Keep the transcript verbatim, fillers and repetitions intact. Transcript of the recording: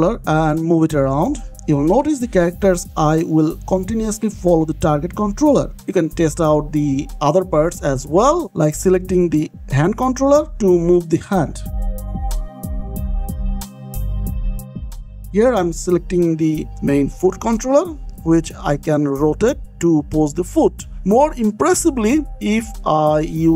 and move it around, you will notice the character's eye will continuously follow the target controller. You can test out the other parts as well, like selecting the hand controller to move the hand. Here I'm selecting the main foot controller, which I can rotate to pose the foot. More impressively, if I use